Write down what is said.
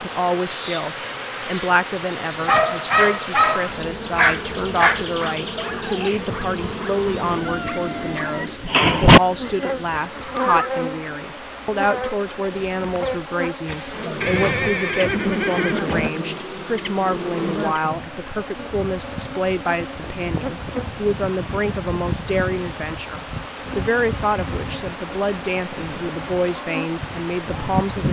but all was still, and blacker than ever, as Griggs, with Chris at his side, turned off to the right, to lead the party slowly onward towards the Narrows, where they all stood at last, hot and weary. Pulled out towards where the animals were grazing, they went through the bit the performers arranged, Chris marveling the while at the perfect coolness displayed by his companion, who was on the brink of a most daring adventure, the very thought of which sent the blood dancing through the boy's veins and made the palms of the